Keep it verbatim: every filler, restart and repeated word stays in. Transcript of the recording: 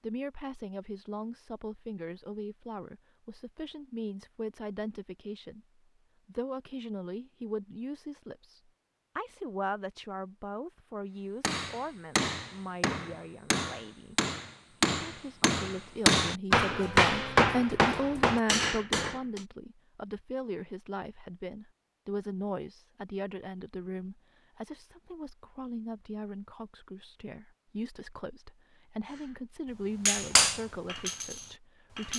The mere passing of his long supple fingers over a flower was sufficient means for its identification, though occasionally he would use his lips. "I see well that you are both for use as ornaments, my dear young lady." His uncle looked ill when he said goodbye, and the old man spoke despondently of the failure his life had been. There was a noise at the other end of the room, as if something was crawling up the iron corkscrew stair. Eustace closed, and having considerably narrowed the circle of his search, returned